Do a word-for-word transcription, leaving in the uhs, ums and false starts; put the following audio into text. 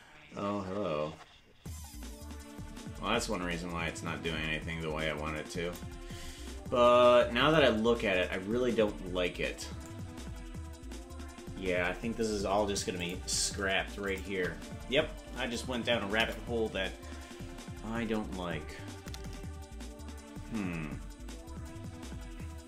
Oh, hello. Well, that's one reason why it's not doing anything the way I want it to. But now that I look at it, I really don't like it. Yeah, I think this is all just going to be scrapped right here. Yep, I just went down a rabbit hole that I don't like. Hmm.